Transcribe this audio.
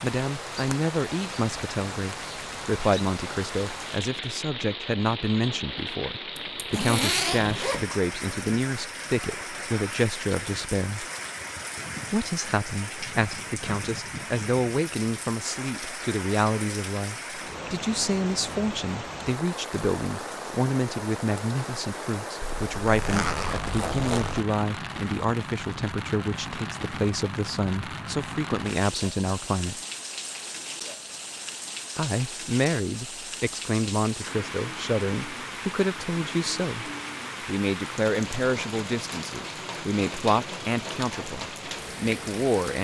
"Madame, I never eat muscatel grapes," replied Monte Cristo, as if the subject had not been mentioned before. The Countess dashed the grapes into the nearest thicket with a gesture of despair. "What has happened?" asked the Countess, as though awakening from a sleep to the realities of life. "Did you say a misfortune?" They reached the building, ornamented with magnificent fruits, which ripened at the beginning of July in the artificial temperature which takes the place of the sun, so frequently absent in our climate. "I married?" exclaimed Monte Cristo, shuddering. "Who could have told you so?" "We may declare imperishable distances. We may plot and counterplot, make war and